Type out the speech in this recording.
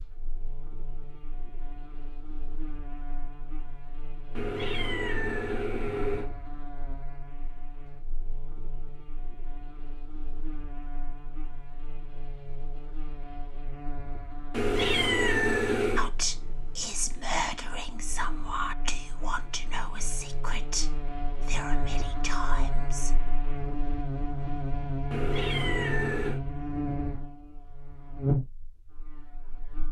Is murdering someone. Do you want to know a secret? There are many times.